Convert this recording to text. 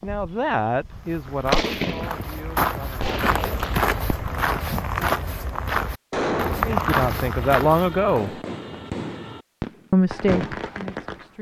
Now that is what I would call real fun. I did not think of that long ago. No mistake.